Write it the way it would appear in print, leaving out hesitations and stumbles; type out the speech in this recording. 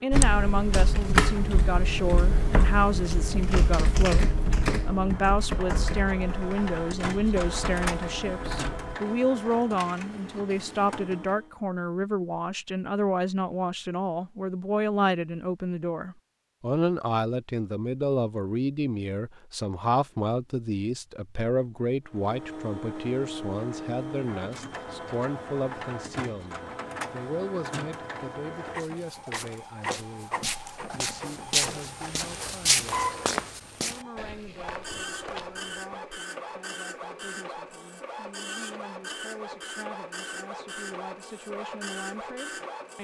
In and out among vessels that seem to have got ashore, and houses that seem to have got afloat, among bowsplits staring into windows and windows staring into ships, the wheels rolled on until they stopped at a dark corner river-washed and otherwise not washed at all, where the boy alighted and opened the door. On an islet in the middle of a reedy mere, some half-mile to the east, a pair of great white trumpeter swans had their nest, scornful of concealment. The will was made the day before yesterday, I believe. You see, there has been no time yet. Wilmer rang the bell for the store and Bob transacted business with him, and he, in his careless extravagance, asked if he would like a situation in the lime trade.